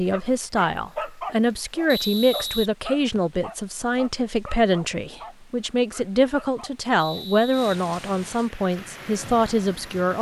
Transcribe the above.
of his style, an obscurity mixed with occasional bits of scientific pedantry, which makes it difficult to tell whether or not on some points his thought is obscure